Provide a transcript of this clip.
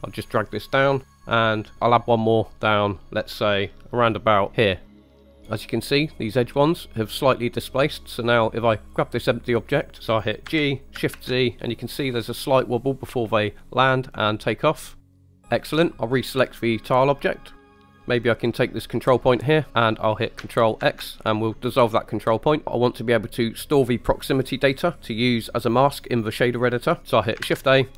I'll just drag this down and I'll add one more down, let's say around about here. As you can see, these edge ones have slightly displaced, so now if I grab this empty object, so I hit G, Shift Z, and you can see there's a slight wobble before they land and take off. Excellent. I'll reselect the tile object. Maybe I can take this control point here and I'll hit Control X and we'll dissolve that control point. I want to be able to store the proximity data to use as a mask in the shader editor. So I'll hit Shift A